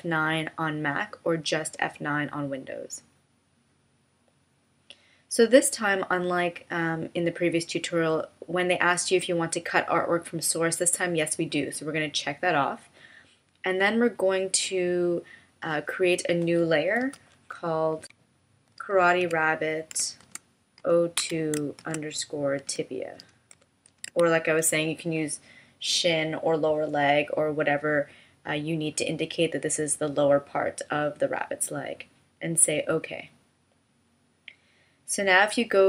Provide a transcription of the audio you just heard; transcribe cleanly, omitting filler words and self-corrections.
F9 on Mac or just F9 on Windows. So this time, unlike in the previous tutorial, when they asked you if you want to cut artwork from source, this time, yes, we do. So we're going to check that off. And then we're going to create a new layer called Karate Rabbit 02_tibia. Or like I was saying, you can use shin or lower leg or whatever you need to indicate that this is the lower part of the rabbit's leg, and say OK. So now if you go